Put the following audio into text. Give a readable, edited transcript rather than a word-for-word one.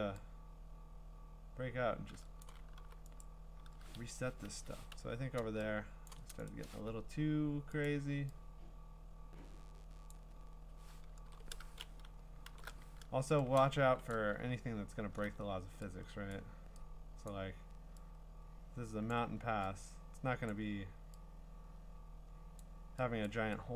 break out and just reset this stuff. So I think over there I started getting a little too crazy. Also, watch out for anything that's going to break the laws of physics, right? So like, this is a mountain pass. It's not going to be having a giant hole